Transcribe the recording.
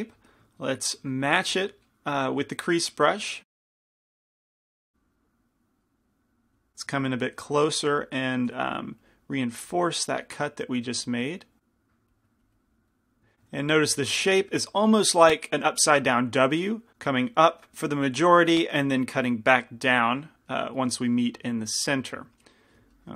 Let's match it with the crease brush. Let's come in a bit closer and reinforce that cut that we just made. And notice the shape is almost like an upside down W, coming up for the majority and then cutting back down once we meet in the center.